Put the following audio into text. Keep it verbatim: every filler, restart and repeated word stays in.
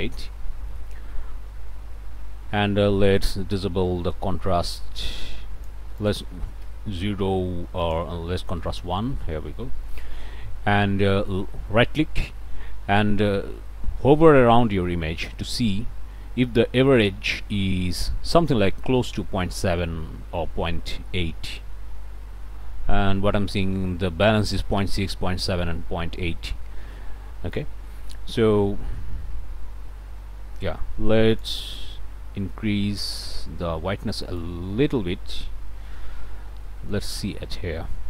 and uh, let's disable the contrast. Let's zero or uh, let's contrast one. Here we go, and uh, right click and uh, hover around your image to see if the average is something like close to zero point seven or zero point eight, and what I'm seeing, the balance is zero point six, zero point seven and zero point eight. Okay, so yeah, let's increase the whiteness a little bit. Let's see it here.